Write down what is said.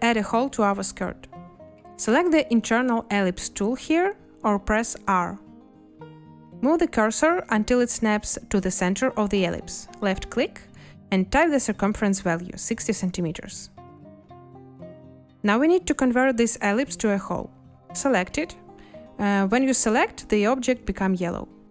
add a hole to our skirt. Select the internal ellipse tool here or press R. Move the cursor until it snaps to the center of the ellipse. Left-click and type the circumference value, 60 cm. Now we need to convert this ellipse to a hole. Select it. When you select, the object becomes yellow.